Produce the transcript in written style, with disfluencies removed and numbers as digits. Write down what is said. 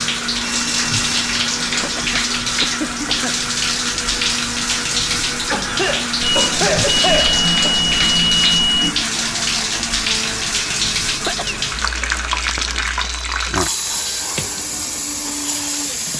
(no speech)